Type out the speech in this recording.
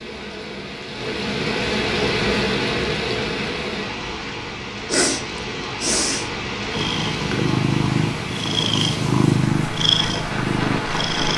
(no speech)